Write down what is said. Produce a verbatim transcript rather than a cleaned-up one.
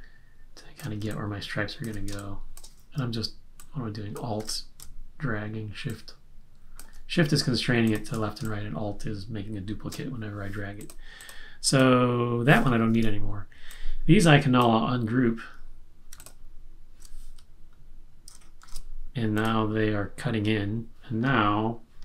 to kind of get where my stripes are going to go. And I'm just, what am I doing? Alt, dragging, Shift. Shift is constraining it to left and right, and Alt is making a duplicate whenever I drag it. So that one I don't need anymore. These I can all ungroup. And now they are cutting in. And now